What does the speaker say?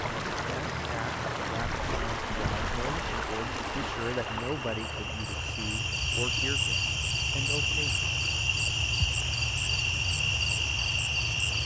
Cat wrapped around Dialga in order to be sure that nobody could either see or hear him, and opening